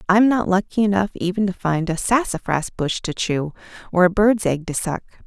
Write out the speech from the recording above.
I'm not lucky enough even to find a sassafras bush to chew or a bird's egg to suck.